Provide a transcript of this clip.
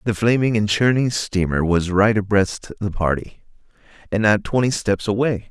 The flaming and churning steamer was right abreast the party, and not 20 steps away.